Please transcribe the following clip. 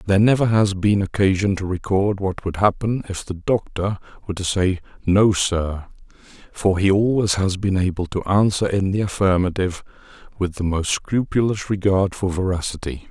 There never has been occasion to record what would happen if the doctor were to say, "No, sir," for he always has been able to answer in the affirmative with the most scrupulous regard for veracity.